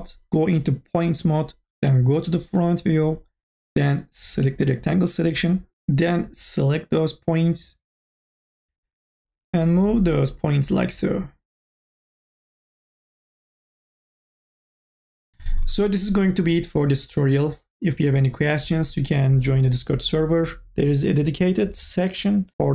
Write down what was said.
go into points mode, then go to the front view, then select the rectangle selection, then select those points and move those points like so. So this is going to be it for this tutorial. If you have any questions, you can join the Discord server. There is a dedicated section for